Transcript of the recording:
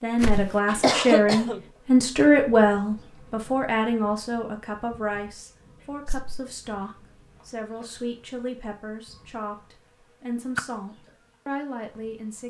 Then add a glass of sherry and stir it well before adding also a cup of rice, 4 cups of stock, several sweet chili peppers chopped, and some salt. Fry lightly in 6